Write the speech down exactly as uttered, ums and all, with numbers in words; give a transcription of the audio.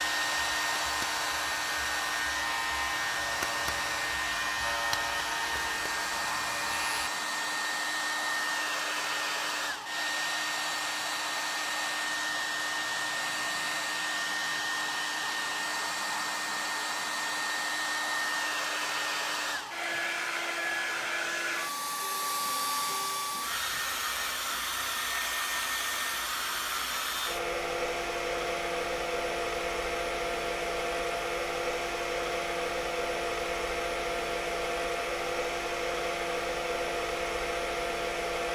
(no speech)